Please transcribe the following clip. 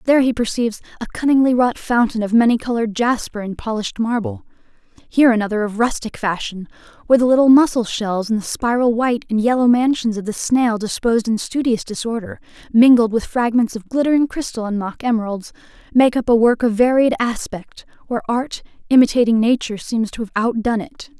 There he perceives a cunningly wrought fountain of many-colored jasper and polished marble. Here another of rustic fashion, where the little mussel shells and the spiral white and yellow mansions of the snail disposed in studious disorder, mingled with fragments of glittering crystal and mock emeralds, make up a work of varied aspect, where art, imitating nature, seems to have outdone it.